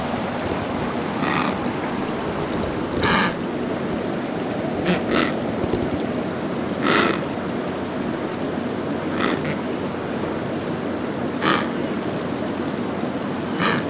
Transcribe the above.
(no speech)